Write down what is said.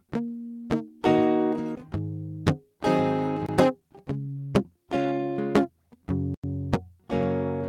(no speech)